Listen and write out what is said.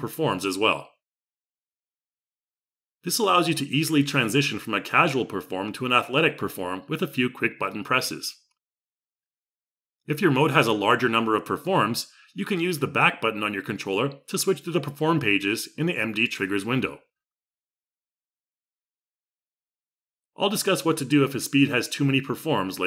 performs as well. This allows you to easily transition from a casual perform to an athletic perform with a few quick button presses. If your mode has a larger number of performs, you can use the back button on your controller to switch to the perform pages in the MD Triggers window. I'll discuss what to do if a speed has too many performs later.